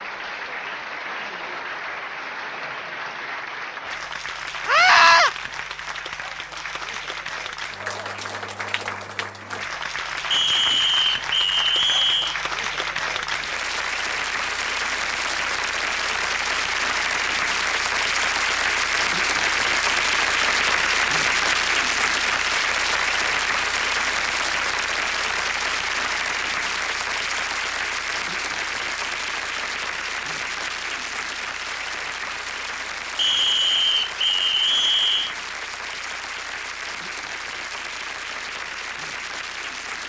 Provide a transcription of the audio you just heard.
(no speech)